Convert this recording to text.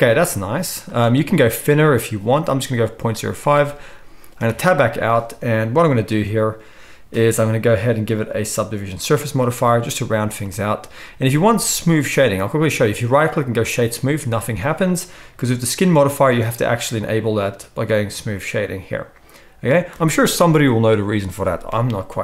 Okay, that's nice. You can go thinner if you want. I'm just gonna go 0.05. I'm gonna tab back out, and what I'm gonna do here is I'm gonna go ahead and give it a subdivision surface modifier just to round things out. And if you want smooth shading, I'll quickly show you. If you right click and go shade smooth, nothing happens, because with the skin modifier, you have to actually enable that by going smooth shading here. Okay, I'm sure somebody will know the reason for that. I'm not quite